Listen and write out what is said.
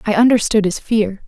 I understood his fear.